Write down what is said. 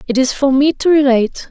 It is for me to relate.